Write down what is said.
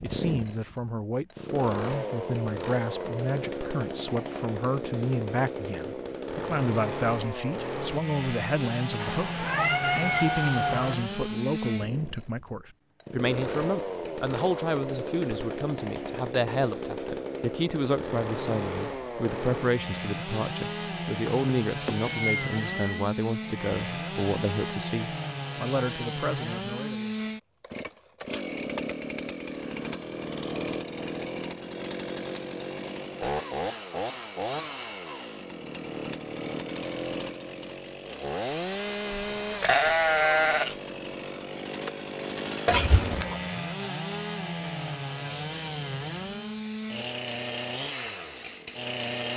It seemed that from her white forearm within my grasp a magic current swept from her to me and back again. I climbed about 1,000 feet, swung over the headlands of the hook, and keeping in the 1,000-foot local lane, took my course. Remained here for a month, and the whole tribe of the Takunas would come to me to have their hair looked after. Nikita was occupied with Silverwood, with the preparations for the departure, but the old negress could not be made to understand why they wanted to go, or what they hoped to see. My letter to the president narrated.